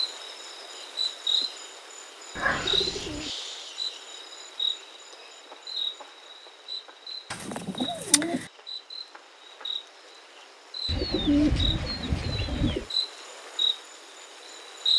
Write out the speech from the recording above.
(no speech)